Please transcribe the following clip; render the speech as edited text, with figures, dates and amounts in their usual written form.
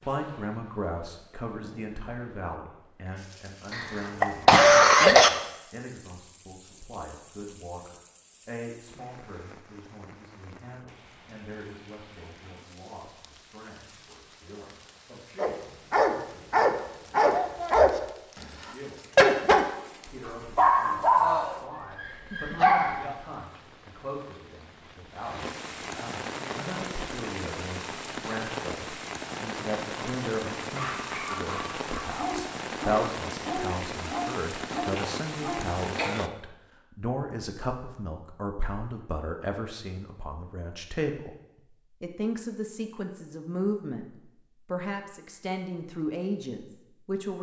Fine grama grass covers the entire valley, and an underground river provides an inexhaustible supply of good water. A small herd is more easily handled, and there is less danger of loss to strands or stealing. But chickens are especially susceptible to stealing. Peter opened the tree to fly, but remembered in time to close it again without getting out. Another peculiar arrangement ranch does is that when there are plenty, or perhaps thousands of cows in a herd, not a single cow is milked, nor is a cup of milk or a pound of butter ever seen upon the ranch table. It thinks of the sequences of movement, perhaps extending through ages, which will